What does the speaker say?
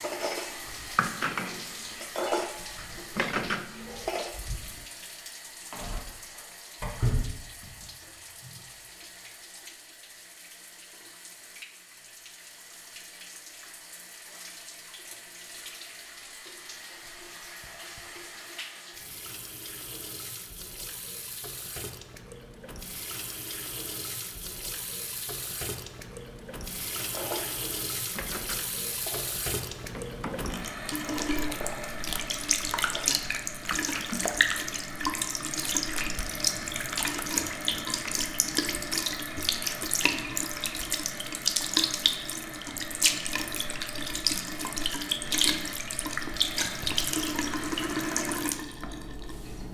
(no speech)